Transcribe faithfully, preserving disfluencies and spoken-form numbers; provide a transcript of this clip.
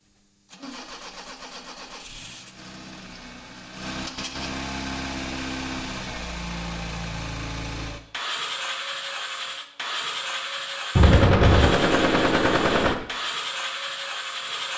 (no speech)